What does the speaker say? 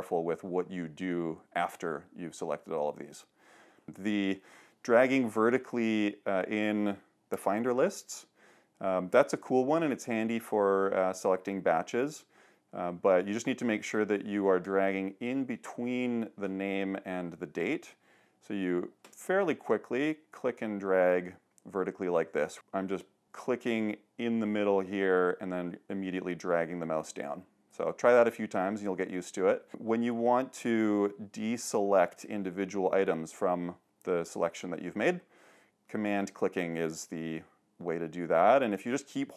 careful with what you do after you've selected all of these. The dragging vertically in the Finder lists, that's a cool one, and it's handy for selecting batches. But you just need to make sure that you are dragging in between the name and the date. So you fairly quickly click and drag vertically like this. I'm just clicking in the middle here and then immediately dragging the mouse down. So try that a few times and you'll get used to it. When you want to deselect individual items from the selection that you've made, command clicking is the way to do that. And if you just keep